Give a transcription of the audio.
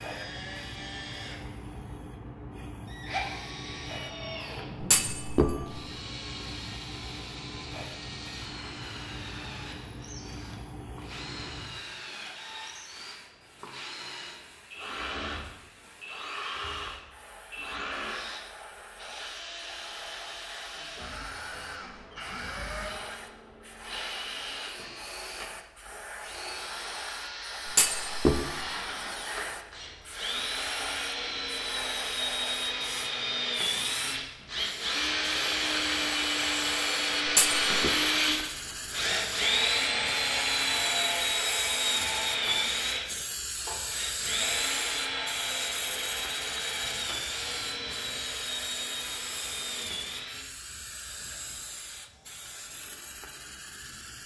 (no speech)